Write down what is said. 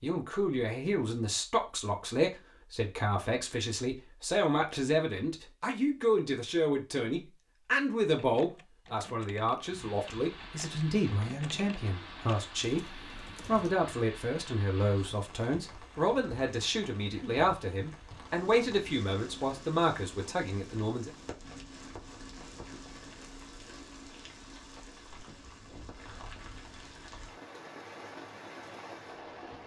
You'll cool your heels in the stocks, Locksley, said Carfax viciously. Sale match is evident. Are you going to the Sherwood tourney? And with a bow? Asked one of the archers loftily. Is it indeed my young champion? Asked she, rather doubtfully at first in her low, soft tones. Robin had to shoot immediately after him, and waited a few moments whilst the markers were tugging at the Norman's.